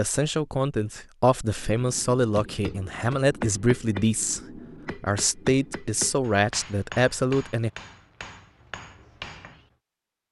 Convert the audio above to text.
Essential content of the famous soliloquy in Hamlet is briefly this: our state is so wretched that absolute and